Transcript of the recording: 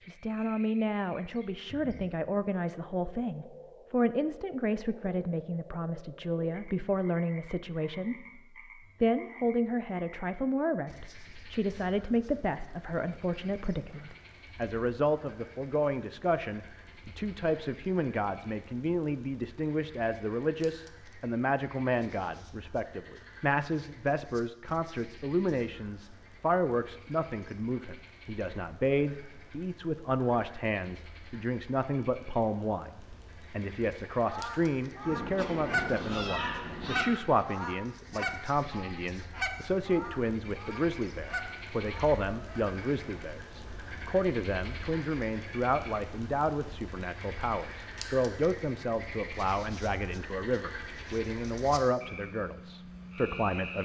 She's down on me now, and she'll be sure to think I organized the whole thing. For an instant, Grace regretted making the promise to Julia before learning the situation. Then, holding her head a trifle more erect, she decided to make the best of her unfortunate predicament. As a result of the foregoing discussion, the two types of human gods may conveniently be distinguished as the religious and the magical man god, respectively. Masses, vespers, concerts, illuminations, fireworks, nothing could move him. He does not bathe, he eats with unwashed hands, he drinks nothing but palm wine. And if he has to cross a stream, he is careful not to step in the water. The Shuswap Indians, like the Thompson Indians, associate twins with the grizzly bear, for they call them young grizzly bears. According to them, twins remain throughout life endowed with supernatural powers. Girls yoke themselves to a plow and drag it into a river, wading in the water up to their girdles. Climate of